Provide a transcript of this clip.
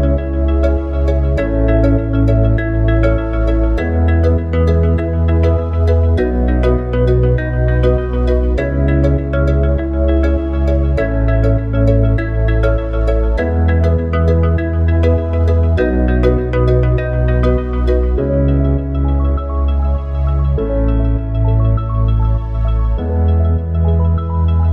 (no speech)